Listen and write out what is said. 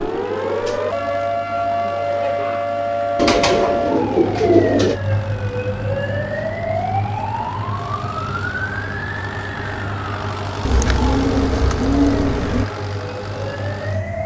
(no speech)